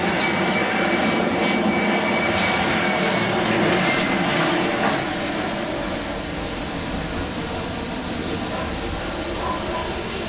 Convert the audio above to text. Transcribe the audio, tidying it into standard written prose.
(no speech)